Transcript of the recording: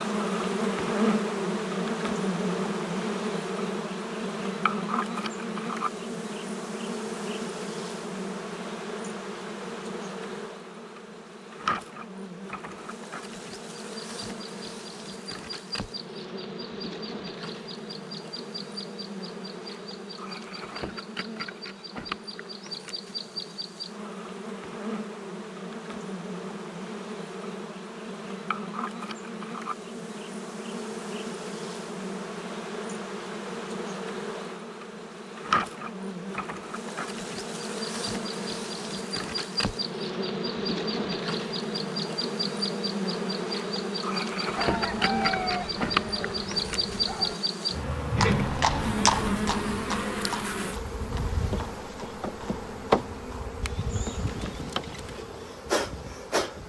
(no speech)